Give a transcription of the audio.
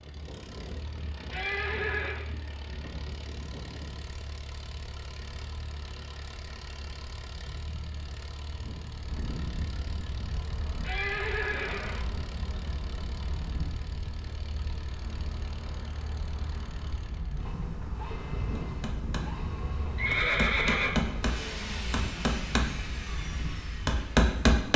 (no speech)